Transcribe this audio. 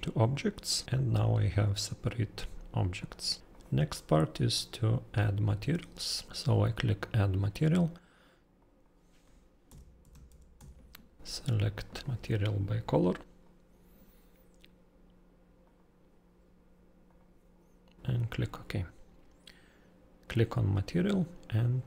to objects, and now I have separate objects. Next part is to add materials. So I click add material, select material by color, and click OK. Click on material and